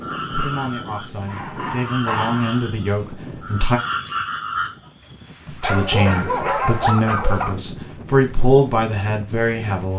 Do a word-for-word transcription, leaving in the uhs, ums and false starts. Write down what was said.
Put him on the offside, gave him the long end of the yoke, and tied to the chain, but to no purpose, for he pulled by the head very heavily.